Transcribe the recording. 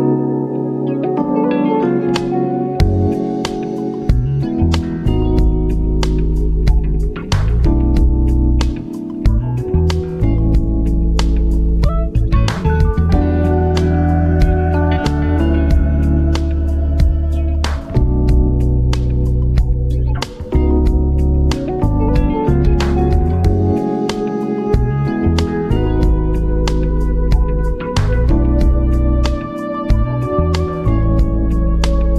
(no speech)